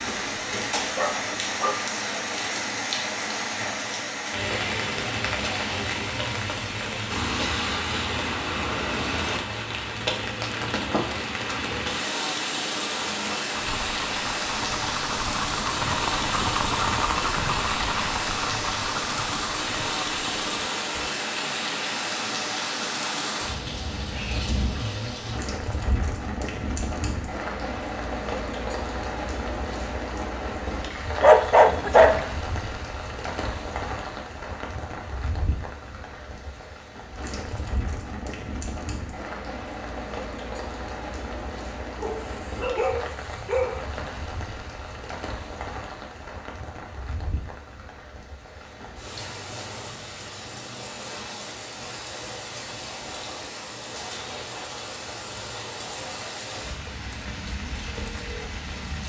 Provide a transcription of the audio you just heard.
(no speech)